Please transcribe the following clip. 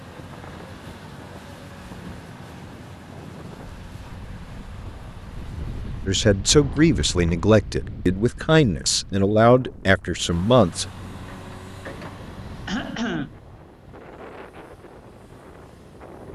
had so grievously neglected with kindness and allowed, after some months,